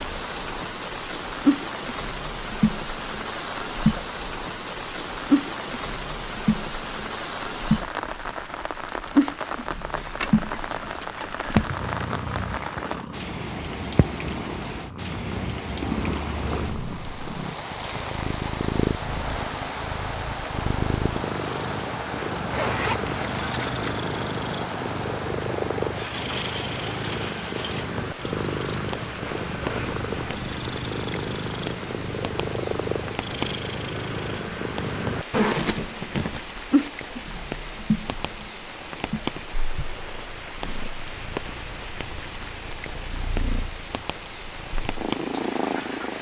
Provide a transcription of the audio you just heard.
(no speech)